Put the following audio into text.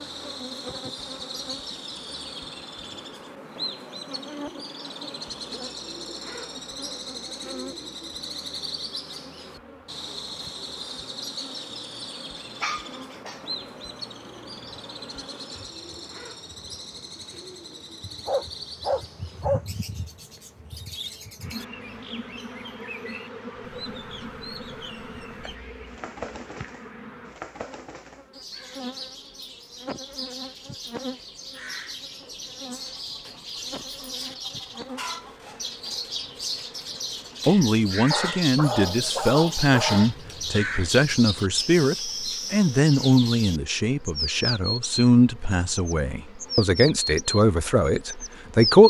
Only once again did this fell passion take possession of her spirit, and then only in the shape of a shadow soon to pass away. It was against it to overthrow it. They caught